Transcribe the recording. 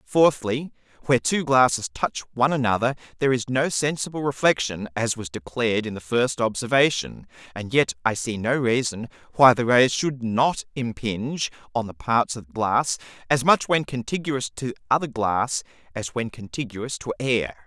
Fourthly, where two glasses touch one another, there is no sensible reflection, as was declared in the first observation, and yet I see no reason why the rays should not impinge on the parts of the glass as much when contiguous to other glass as when contiguous to air.